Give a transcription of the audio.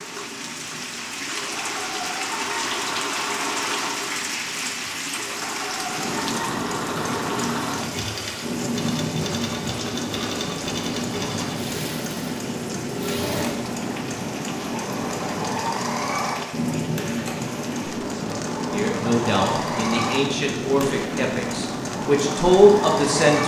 No doubt, in the ancient Orphic epics, which told of the centaur